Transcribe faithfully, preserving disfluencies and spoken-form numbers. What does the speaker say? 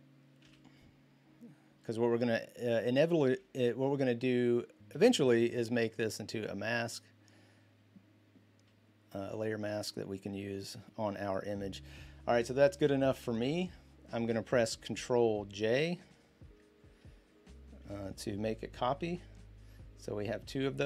because what we're going to uh, inevitably, uh, what we're going to do eventually is make this into a mask, uh, a layer mask that we can use on our image. All right, so that's good enough for me. I'm going to press Control J uh, to make a copy. So we have two of those.